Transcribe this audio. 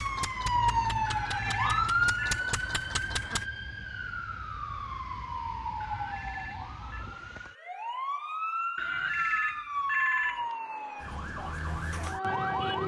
(no speech)